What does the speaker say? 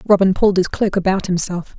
Robin pulled his cloak about himself.